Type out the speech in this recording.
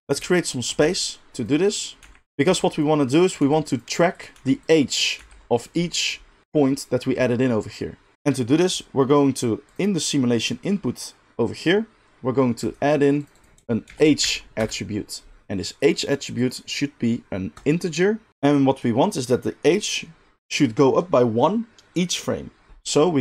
Let's create some space to do this. Because what we want to do is we want to track the age of each point that we added in over here. And to do this, we're going to, in the simulation input over here, we're going to add in an age attribute. And this age attribute should be an integer. And what we want is that the age should go up by 1 each frame. So we